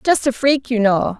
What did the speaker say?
Just a freak, you know.